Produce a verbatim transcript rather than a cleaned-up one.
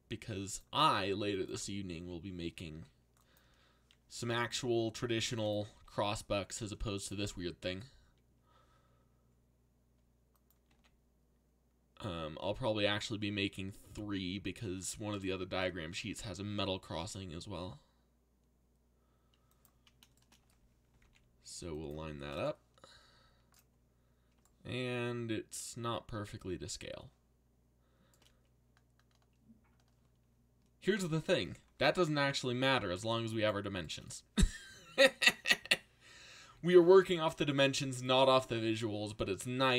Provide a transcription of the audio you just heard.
because I, later this evening, will be making some actual traditional crossbucks as opposed to this weird thing. Um, I'll probably actually be making three because one of the other diagram sheets has a metal crossing as well. So we'll line that up. And it's not perfectly to scale. Here's the thing. That doesn't actually matter as long as we have our dimensions. We are working off the dimensions, not off the visuals, but it's nice.